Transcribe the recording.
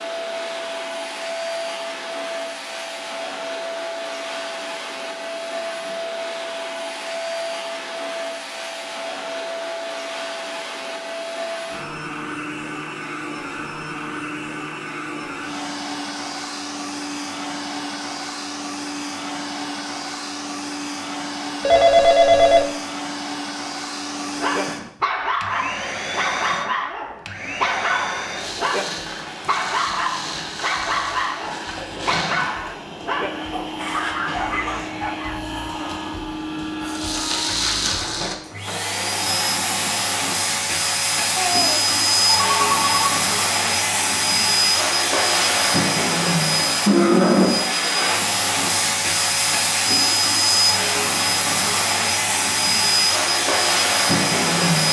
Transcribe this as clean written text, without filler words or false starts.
(no speech)